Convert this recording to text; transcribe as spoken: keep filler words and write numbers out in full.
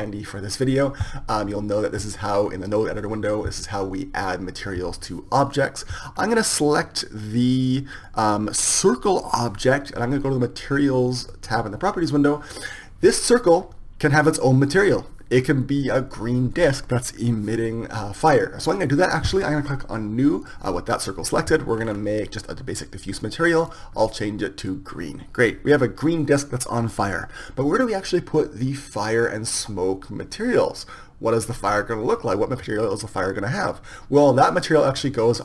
handy for this video. Um, you'll know that this is how, in the node editor window, this is how we add materials to objects. I'm going to select the um, circle object, and I'm going to go to the materials tab in the properties window. This circle can have its own material. It can be a green disk that's emitting uh, fire. So I'm going to do that actually. I'm going to click on new uh, with that circle selected. We're going to make just a basic diffuse material. I'll change it to green. Great. We have a green disk that's on fire. But where do we actually put the fire and smoke materials? What is the fire going to look like? What material is the fire going to have? Well, that material actually goes